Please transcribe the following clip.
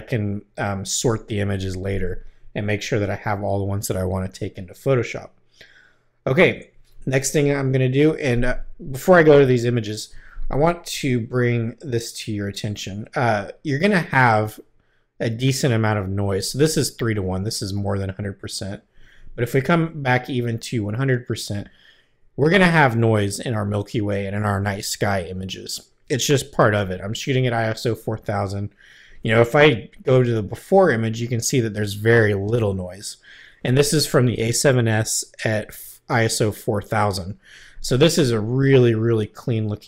can sort the images later and make sure that I have all the ones that I want to take into Photoshop. Okay, next thing I'm going to do, and before I go to these images, I want to bring this to your attention. You're going to have a decent amount of noise. So this is 3:1. This is more than 100%. But if we come back even to 100%, we're going to have noise in our Milky Way and in our night sky images. It's just part of it. I'm shooting at ISO 4000. You know, if I go to the before image, you can see that there's very little noise. And this is from the A7S at ISO 4000. So this is a really, really clean looking